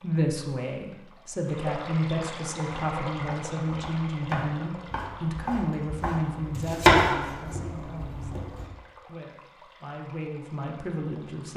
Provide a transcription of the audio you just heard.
"This way," said the captain, dexterously profiting by the sudden change in demeanor, and cunningly refraining from exasperating the pressing colleagues. "Well, I waive my privilege of